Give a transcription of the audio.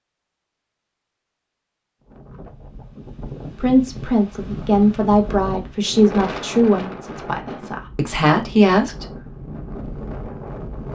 "Prince, prince, look again for thy bride, for she is not the true one that sits by thy side." "Hat?" he asked.